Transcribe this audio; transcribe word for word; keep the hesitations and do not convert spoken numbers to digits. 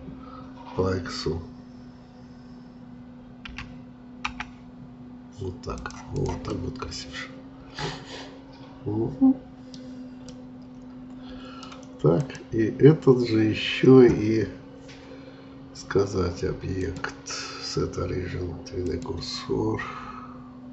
По иксу. Вот так. Вот так вот красивше. Угу. Так, и этот же еще и сказать объект set origin три дэ курсор.